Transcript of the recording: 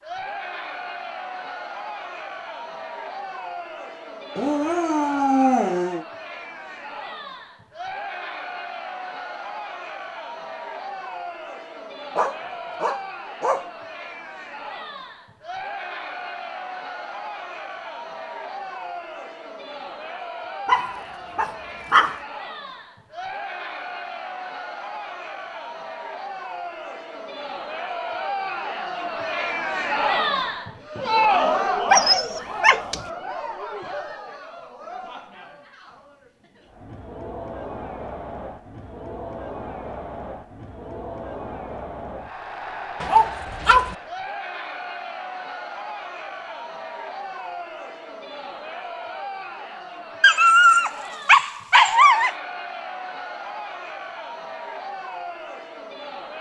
(no speech)